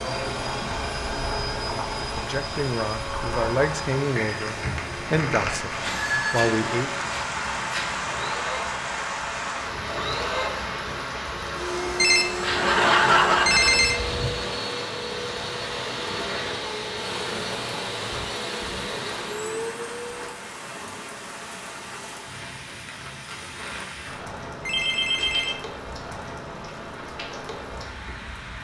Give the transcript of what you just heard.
Ejecting rock with our legs hanging over and gossip while we ate.